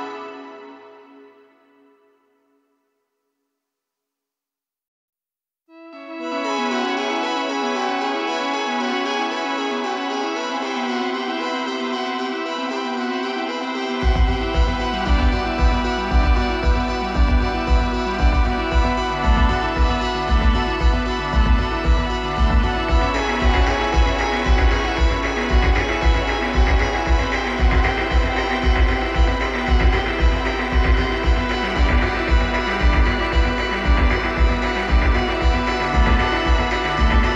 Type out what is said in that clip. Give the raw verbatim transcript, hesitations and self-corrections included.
(no speech)